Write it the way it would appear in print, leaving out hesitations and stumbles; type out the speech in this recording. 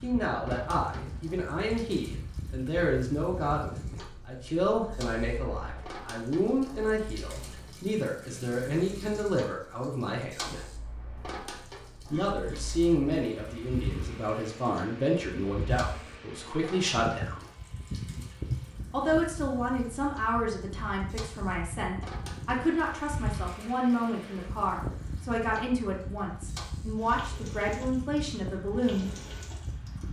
See now that I, even I am he, and there is no God with me. I kill and I make alive. I wound and I heal. Neither is there any can deliver out of my hand. The other, seeing many of the Indians about his barn, ventured and went down, but was quickly shot down. Although it still wanted some hours of the time fixed for my ascent, I could not trust myself one moment from the car, so I got into it at once and watched the gradual inflation of the balloon.